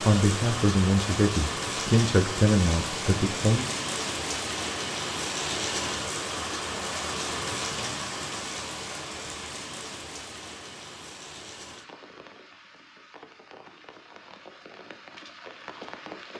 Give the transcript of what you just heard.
On behalf of the Menschewiki, screenshot Telenor, Ketik.com.